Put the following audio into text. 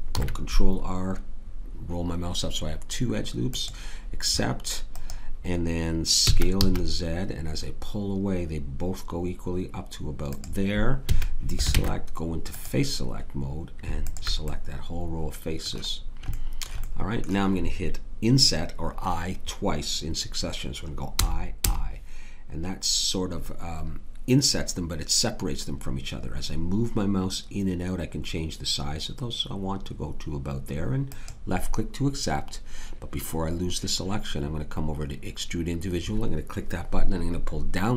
hold Control R, roll my mouse up so I have 2 edge loops, accept, and then scale in the Z, and as I pull away they both go equally up to about there. Deselect, go into face select mode and select that whole row of faces. All right, now I'm going to hit Inset or I twice in succession. So I'm going to go I, and that sort of insets them, but it separates them from each other. As I move my mouse in and out, I can change the size of those. So I want to go to about there and left click to accept. But before I lose the selection, I'm going to come over to Extrude Individual. I'm going to click that button and I'm going to pull down